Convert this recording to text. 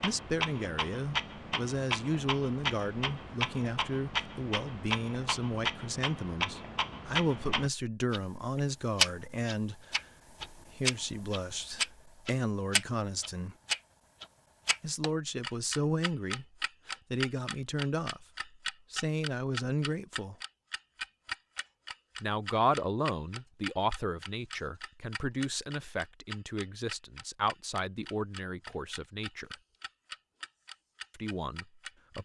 Miss Berengaria was as usual in the garden, looking after the well-being of some white chrysanthemums. I will put Mr. Durham on his guard, and... Here she blushed. And Lord Coniston. His lordship was so angry that he got me turned off, saying I was ungrateful. Now God alone, the author of nature, can produce an effect into existence outside the ordinary course of nature. 51. A